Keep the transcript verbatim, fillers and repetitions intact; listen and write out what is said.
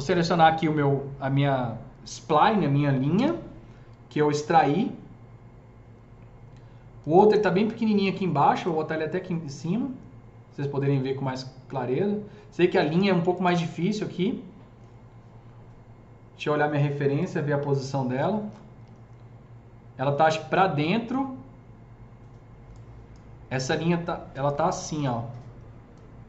selecionar aqui o meu, a minha spline, a minha linha, que eu extraí. O outro está bem pequenininho aqui embaixo, eu vou botar ele até aqui em cima, pra vocês poderem ver com mais clareza. Sei que a linha é um pouco mais difícil aqui. Deixa eu olhar minha referência, ver a posição dela. Ela está para dentro. Essa linha tá, ela tá assim, ó.